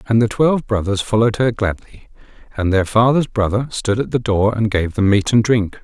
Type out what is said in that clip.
And the 12 brothers followed her gladly. And their father's brother stood at the door and gave them meat and drink.